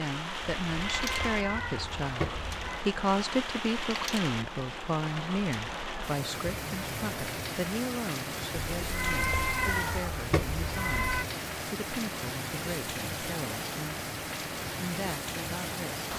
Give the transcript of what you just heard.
then that none should carry off his child, he caused it to be proclaimed both far and near, by scrip and trumpet, that he alone should live and live, who would bear her in his arms, to the pinnacle of the bridge of the perilous mountain. And that without risk,